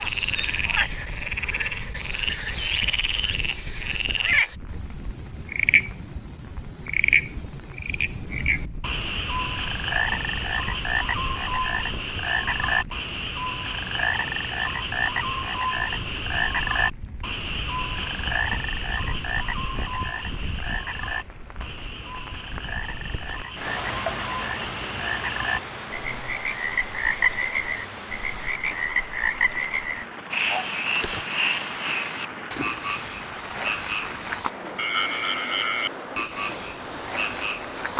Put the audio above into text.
(no speech)